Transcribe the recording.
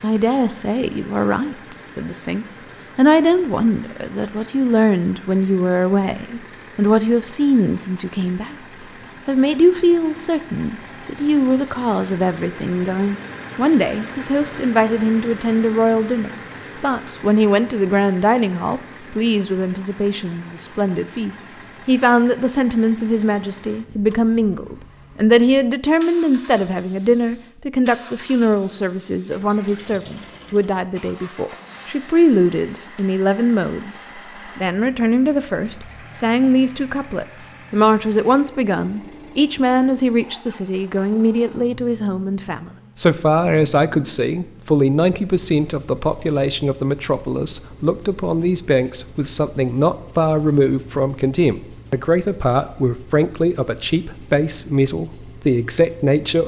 "I dare say you are right," said the Sphinx, "and I don't wonder that what you learned when you were away, and what you have seen since you came back, have made you feel certain that you were the cause of everything going." One day his host invited him to attend a royal dinner, but when he went to the grand dining hall, pleased with anticipations of a splendid feast, he found that the sentiments of his Majesty had become mingled, and that he had determined, instead of having a dinner, to conduct the funeral services of one of his servants who had died the day before. She preluded in 11 modes, then, returning to the first, sang these 2 couplets. The march was at once begun, each man as he reached the city going immediately to his home and family. So far as I could see, fully 90% of the population of the metropolis looked upon these banks with something not far removed from contempt. The greater part were frankly of a cheap base metal, the exact nature